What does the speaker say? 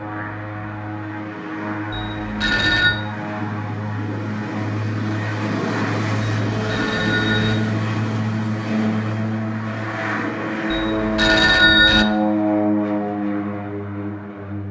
(no speech)